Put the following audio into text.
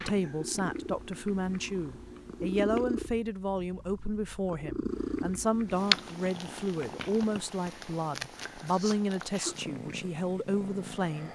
table sat Dr. Fu Manchu, a yellow and faded volume open before him, and some dark red fluid, almost like blood, bubbling in a test tube which he held over the flame